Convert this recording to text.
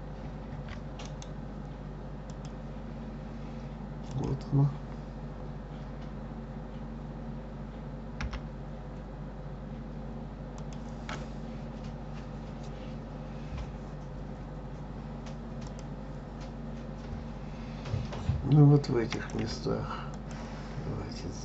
واضحة. Ну вот в этих местах давайте